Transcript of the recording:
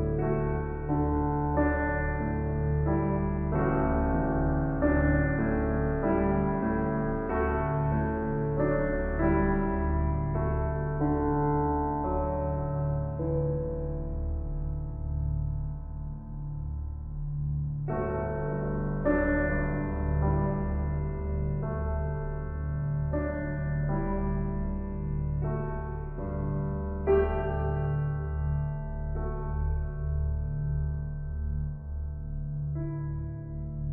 (no speech)